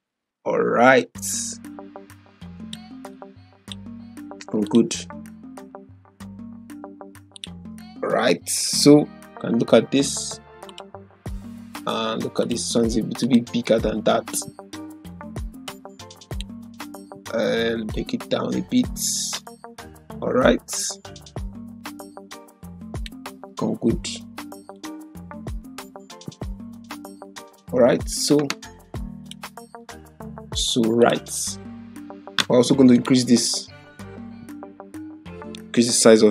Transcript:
All right. I'm good. All right. So you can look at this. And look at this one, is a little bit bigger than that. And take it down a bit. All right. Come good. All right. So right. We're also going to increase this. Increase the size of